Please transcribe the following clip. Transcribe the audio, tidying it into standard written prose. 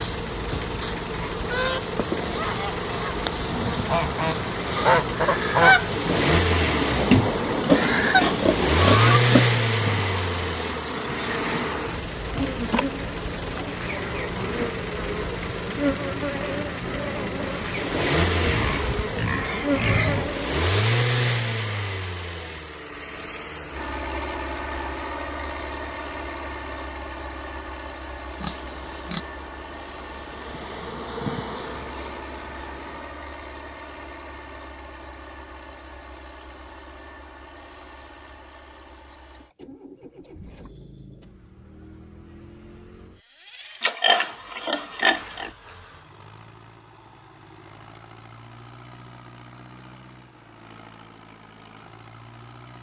(no speech)